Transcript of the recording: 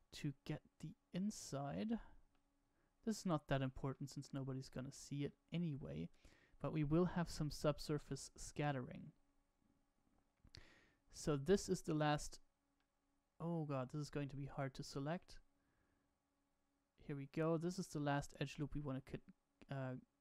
to get the inside. This is not that important since nobody's gonna see it anyway, but we will have some subsurface scattering. So this is the last... Oh god, this is going to be hard to select. Here we go. This is the last edge loop we want to